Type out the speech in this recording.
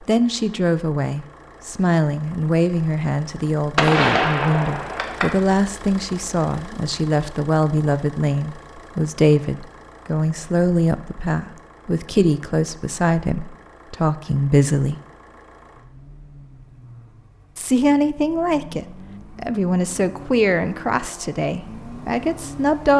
Then she drove away, smiling and waving her hand to the old lady at her window. But the last thing she saw as she left the well-beloved lane was David going slowly up the path, with Kitty close beside him, talking busily. See anything like it? Everyone is so queer and cross today. I get snubbed off